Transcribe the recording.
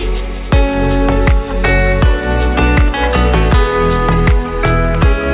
(no speech)